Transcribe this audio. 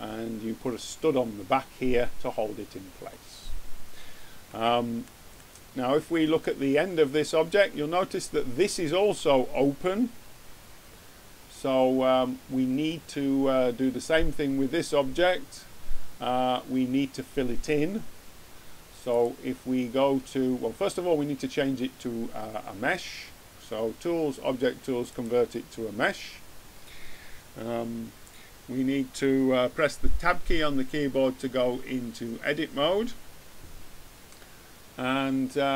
and you put a stud on the back here to hold it in place. Now if we look at the end of this object, you'll notice that this is also open. So we need to do the same thing with this object. We need to fill it in. So if we go to, well, first of all we need to change it to a mesh. So tools, object tools, convert it to a mesh. We need to press the tab key on the keyboard to go into edit mode. And